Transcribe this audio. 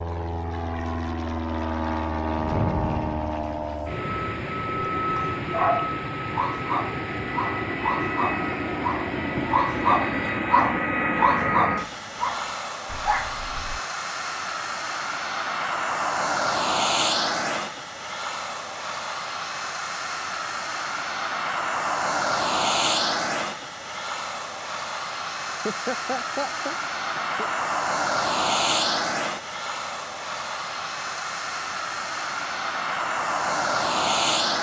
(no speech)